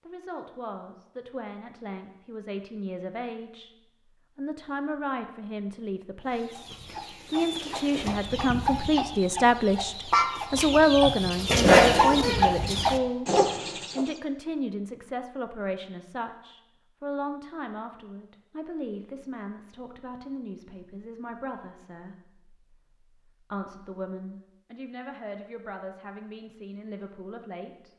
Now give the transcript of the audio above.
The result was that when at length he was 18 years of age, and the time arrived for him to leave the place, the institution had become completely established as a well-organised and well-appointed military school, and it continued in successful operation as such for a long time afterward. I believe this man that's talked about in the newspapers is my brother, sir, answered the woman. And you've never heard of your brother's having been seen in Liverpool of late?